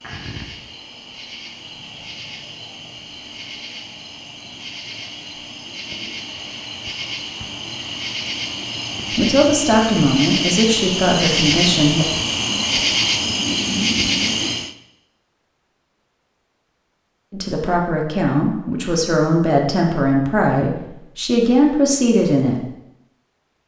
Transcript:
Matilda stopped a moment, as if she thought her condition to the proper account, which was her own bad temper and pride. She again proceeded in it.